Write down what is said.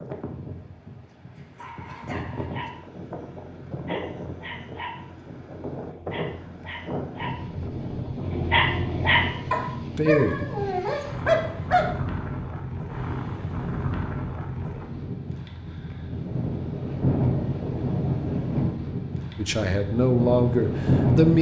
Bear. Which I have no longer the